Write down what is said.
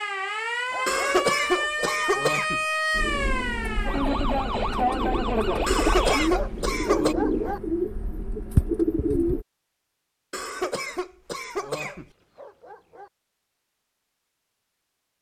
(no speech)